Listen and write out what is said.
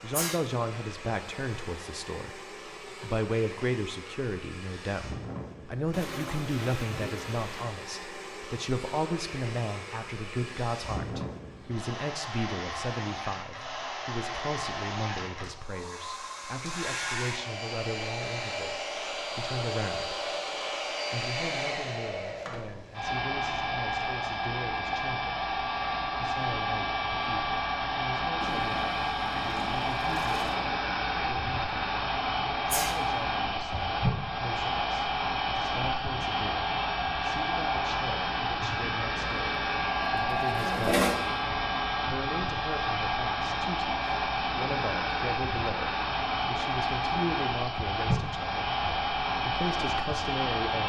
Jean Valjean had his back turned towards the store, by way of greater security, no doubt. I know that you can do nothing that is not honest, that you have always been a man after the good God's heart. He was an ex-beadle of 75, who was constantly mumbling his prayers. After the expiration of a rather long interval, he turned around, and he heard nothing more when, as he raised his eyes towards the door of his chamber, he saw a light through the keyhole. There was no trouble about it. Towards the door, seated on the chair from which he had not stirred, and holding his gun. There remained to her from her past 2 teeth, one above, the other below, which she was continually knocking against each other. He placed his customary